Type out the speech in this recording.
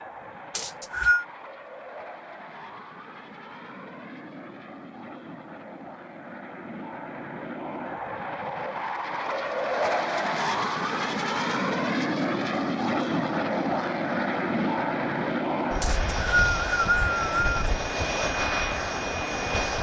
(no speech)